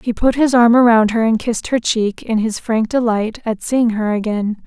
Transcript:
He put his arm around her and kissed her cheek in his frank delight at seeing her again.